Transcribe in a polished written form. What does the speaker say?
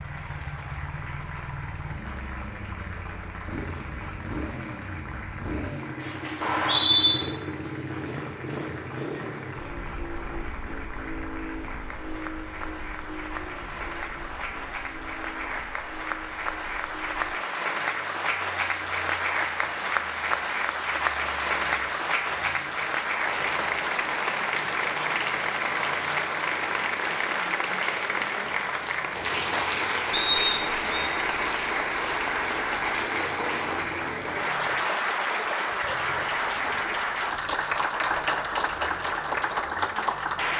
(no speech)